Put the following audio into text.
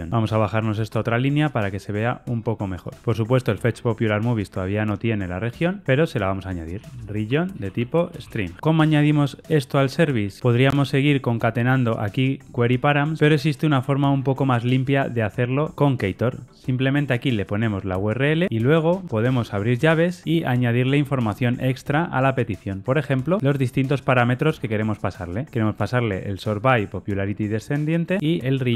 Vamos a bajarnos esto a otra línea para que se vea un poco mejor. Por supuesto, el Fetch Popular Movies todavía no tiene la región, pero se la vamos a añadir. Region de tipo string. ¿Cómo añadimos esto al service? Podríamos seguir concatenando aquí query params, pero existe una forma un poco más limpia de hacerlo con Ktor. Simplemente aquí le ponemos la URL y luego podemos abrir llaves y añadirle información extra a la petición. Por ejemplo, los distintos parámetros que queremos pasarle. Queremos pasarle el sort by popularity descendiente y el region